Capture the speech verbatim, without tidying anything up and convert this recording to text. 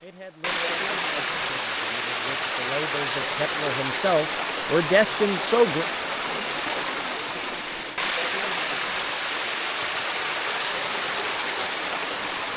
It had limited which the labors of Kepler himself were destined so great.